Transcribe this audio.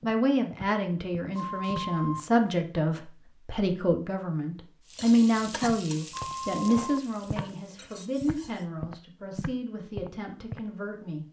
By way of adding to your information on the subject of petticoat government, I may now tell you that Mrs. Romaine has forbidden Penrose to proceed with the attempt to convert me.